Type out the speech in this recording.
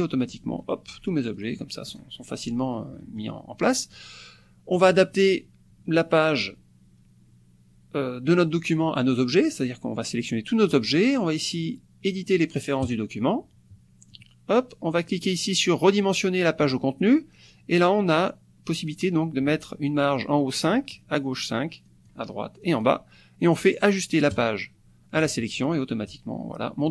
automatiquement, hop, tous mes objets comme ça sont facilement mis en place. On va adapter la page de notre document à nos objets, c'est-à-dire qu'on va sélectionner tous nos objets, on va ici éditer les préférences du document, hop, on va cliquer ici sur redimensionner la page au contenu, et là on a possibilité donc de mettre une marge en haut 5, à gauche 5, à droite et en bas, et on fait ajuster la page à la sélection, et automatiquement, voilà, mon